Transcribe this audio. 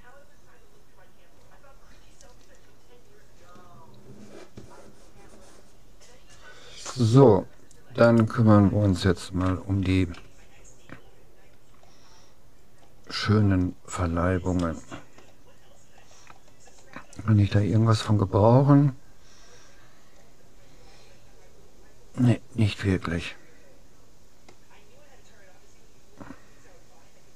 So, dann kümmern wir uns jetzt mal um die schönen Verleibungen. Kann ich da irgendwas von gebrauchen? Nee, nicht wirklich.